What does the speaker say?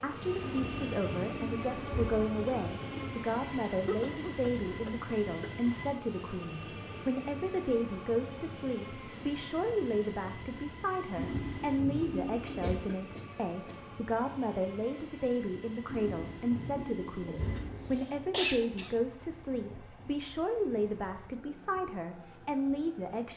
After the feast was over and the guests were going away, the godmother laid the baby in the cradle and said to the queen, "Whenever the baby goes to sleep, be sure you lay the basket beside her and leave the eggshells in it." The godmother laid the baby in the cradle and said to the queen, "Whenever the baby goes to sleep, be sure you lay the basket beside her and leave the eggshells